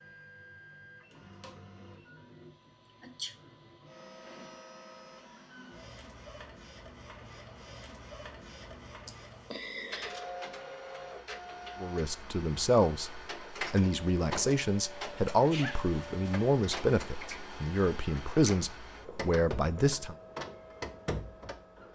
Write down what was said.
अच्छा। Risk to themselves, and these relaxations had already proved of enormous benefit in European prisons, where by this time